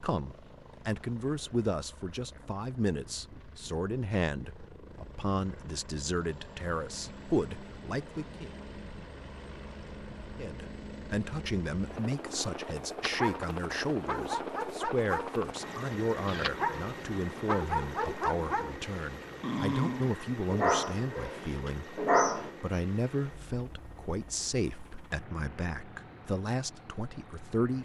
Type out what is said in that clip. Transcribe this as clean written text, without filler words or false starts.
Come and converse with us for just 5 minutes, sword in hand, upon this deserted terrace. Would, like the king, and touching them, make such heads shake on their shoulders. Swear first, on your honor, not to inform him of our return. I don't know if you will understand my feeling, but I never felt quite safe at my back. The last 20 or 30